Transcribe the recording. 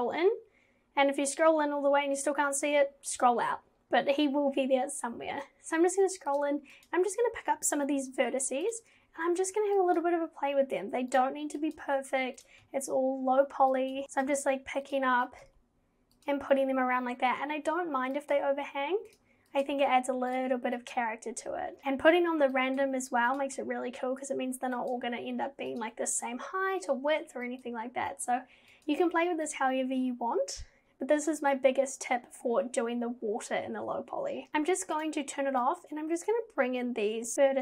in. And if you scroll in all the way and you still can't see it, scroll out. But he will be there somewhere. So I'm just going to scroll in. I'm just going to pick up some of these vertices. And I'm just going to have a little bit of a play with them. They don't need to be perfect. It's all low poly. So I'm just like picking up and putting them around like that. And I don't mind if they overhang. I think it adds a little bit of character to it. And putting on the random as well makes it really cool because it means they're not all going to end up being like the same height or width or anything like that. So you can play with this however you want. But this is my biggest tip for doing the water in the low poly. I'm just going to turn it off and I'm just going to bring in these vertices